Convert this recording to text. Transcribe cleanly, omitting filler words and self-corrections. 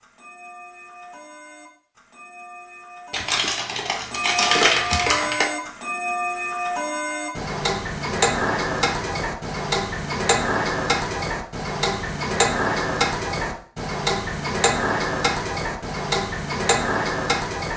(no speech)